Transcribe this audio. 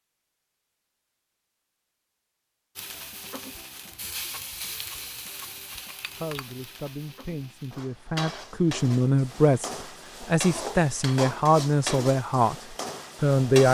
Hugly stubbing pins into the fat cushion on her breast, as if testing the hardness of her heart. Turned the